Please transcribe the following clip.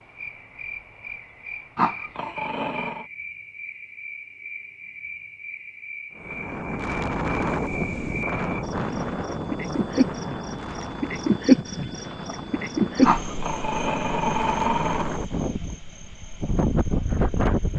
(no speech)